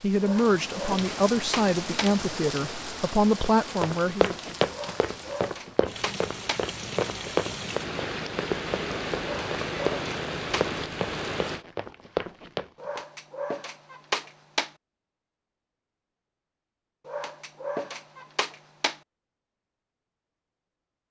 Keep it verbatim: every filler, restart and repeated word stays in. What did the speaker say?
He had emerged upon the other side of the amphitheater, upon the platform where he had...